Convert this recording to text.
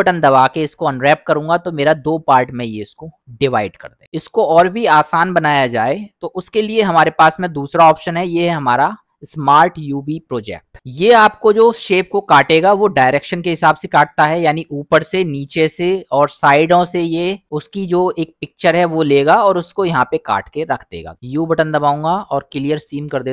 Button दबा के इसको अनरैप करूंगा तो मेरा 2 पार्ट में ये इसको डिवाइड कर दे। इसको और भी आसान बनाया जाए तो उसके लिए हमारे पास में दूसरा ऑप्शन है, ये है हमारा स्मार्ट यूवी प्रोजेक्ट। ये आपको जो शेप को काटेगा वो डायरेक्शन के हिसाब से काटता है, यानी ऊपर से, नीचे से और साइडों से ये उसकी जो एक पिक्चर है वो लेगा और उसको यहाँ पे काट के रख देगा। यू बटन दबाऊंगा और क्लियर सीम कर देगा।